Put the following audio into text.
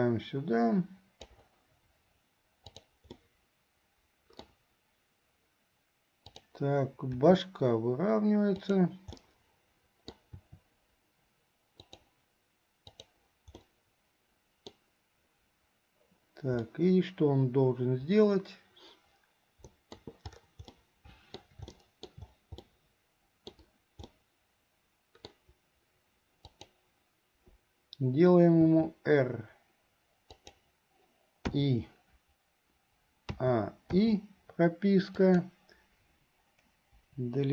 Сюда. Так, башка выравнивается. Так, и что он должен сделать? Делаем ему R. И прописка.